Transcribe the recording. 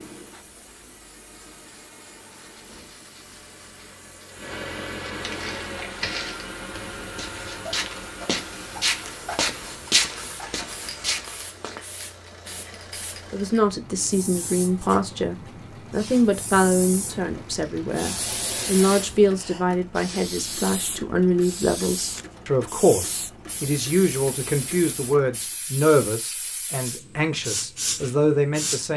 It was not at this season green pasture, nothing but fallowing turnips everywhere, and large fields divided by hedges flashed to unrelieved levels. Of course, it is usual to confuse the words nervous and anxious, as though they meant the same